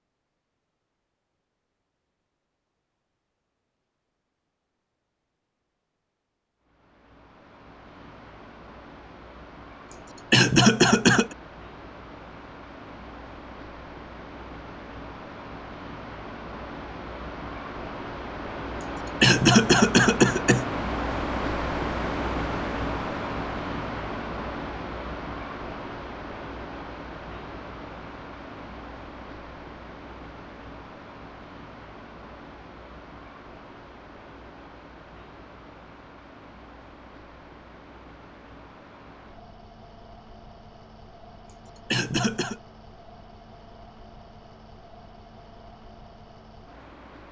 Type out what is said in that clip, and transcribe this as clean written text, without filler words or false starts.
(no speech)